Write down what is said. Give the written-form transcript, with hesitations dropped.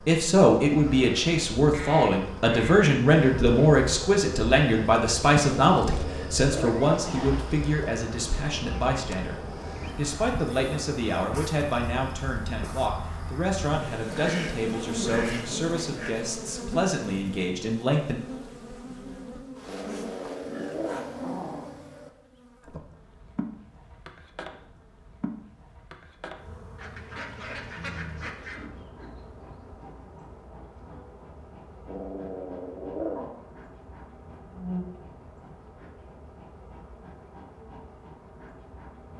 If so, it would be a chase worth following, a diversion rendered the more exquisite to Lanyard by the spice of novelty, since for once he would figure as a dispassionate bystander. Despite the lateness of the hour, which had by now turned 10 o'clock, the restaurant had a dozen tables or so in service of guests pleasantly engaged in lengthened.